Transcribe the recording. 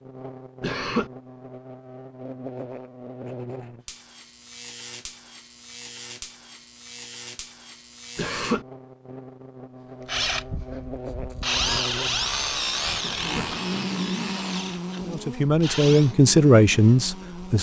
Out of humanitarian considerations,